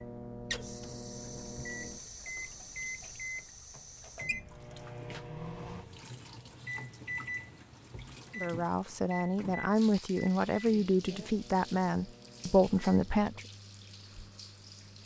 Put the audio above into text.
Ralph, said Annie, that I'm with you in whatever you do to defeat that man, Bolton from the pantry.